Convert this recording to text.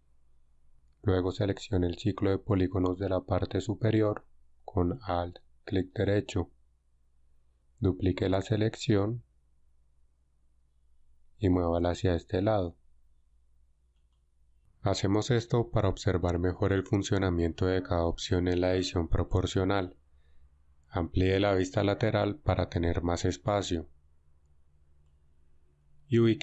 Luego seleccione el ciclo de polígonos de la parte superior con Alt, clic derecho. Duplique la selección y muévala hacia este lado. Hacemos esto para observar mejor el funcionamiento de cada opción en la edición proporcional. Amplíe la vista lateral para tener más espacio. Y ubique